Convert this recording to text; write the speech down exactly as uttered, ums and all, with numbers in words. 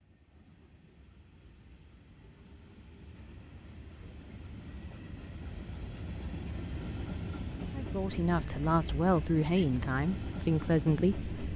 I brought enough to last well through haying time, puffing pleasantly.